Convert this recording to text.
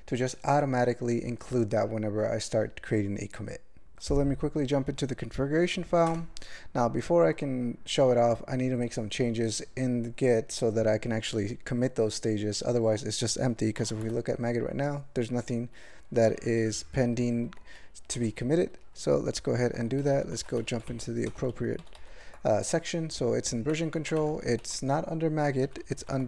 to just automatically include that whenever I start creating a commit. So let me quickly jump into the configuration file. Now before I can show it off, I need to make some changes in Git so that I can actually commit those stages. Otherwise it's just empty, because if we look at Magit right now, there's nothing that is pending to be committed. So let's go ahead and do that. Let's go jump into the appropriate section. So it's in version control. It's not under Magit, it's under